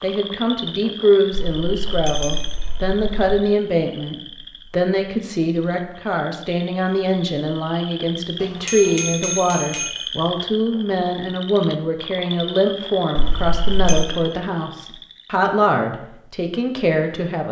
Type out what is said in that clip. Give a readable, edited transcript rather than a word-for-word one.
They had come to deep grooves in loose gravel, then the cut in the embankment, then they could see the wrecked car standing on the engine and lying against a big tree near the water, while 2 men and a woman were carrying a limp form across the meadow toward the house. Hot Lard, taking care to have